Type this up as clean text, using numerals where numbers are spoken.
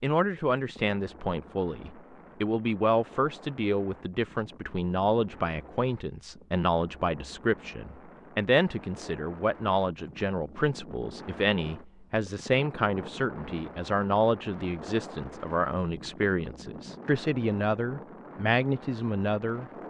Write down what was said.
In order to understand this point fully, it will be well first to deal with the difference between knowledge by acquaintance and knowledge by description, and then to consider what knowledge of general principles, if any, has the same kind of certainty as our knowledge of the existence of our own experiences. Electricity another, magnetism another,